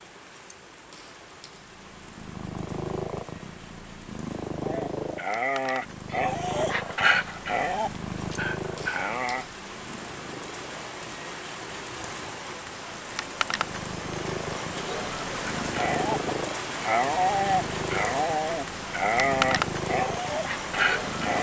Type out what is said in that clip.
(no speech)